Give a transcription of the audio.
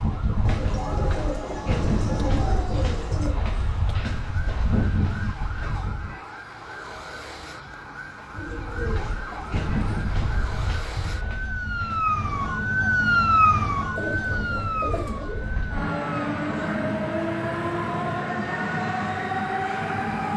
(no speech)